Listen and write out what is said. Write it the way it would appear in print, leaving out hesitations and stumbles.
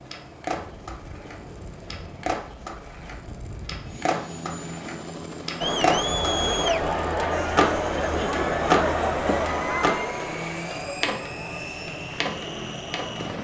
(no speech)